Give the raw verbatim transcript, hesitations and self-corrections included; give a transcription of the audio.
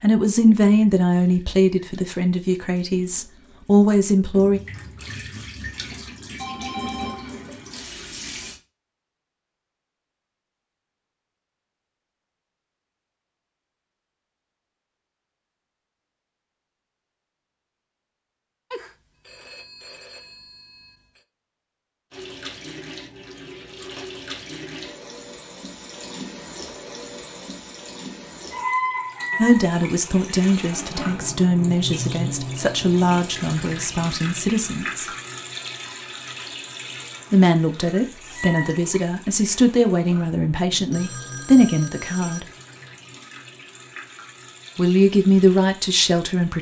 and it was in vain that I only pleaded for the friend of Eucrates, always imploring... No doubt it was thought dangerous to take stern measures against such a large number of Spartan citizens. The man looked at it, then at the visitor, as he stood there waiting rather impatiently, then again at the card. "Will you give me the right to shelter and protect